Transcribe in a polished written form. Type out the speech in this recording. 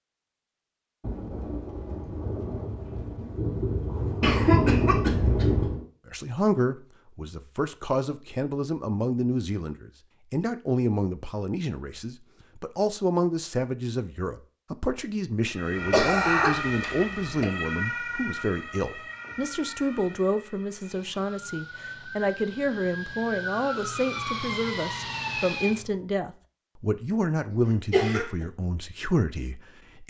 Especially hunger, was the first cause of cannibalism among the New Zealanders, and not only among the Polynesian races, but also among the savages of Europe. A Portuguese missionary was one day visiting an old Brazilian woman who was very ill. Mr. Struble drove for Mrs. O'Shaughnessy, and I could hear her imploring all the saints to preserve us from instant death. What you are not willing to do for your own security